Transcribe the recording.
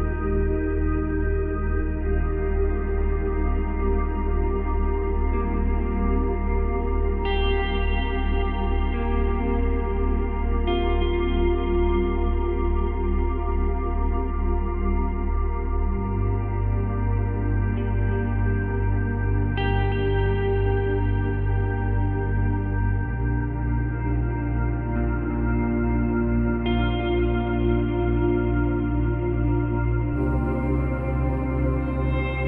(no speech)